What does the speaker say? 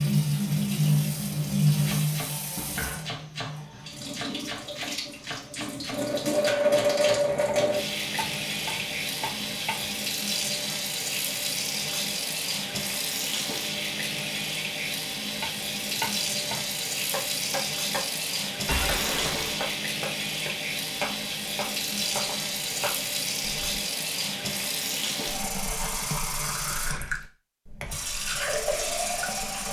(no speech)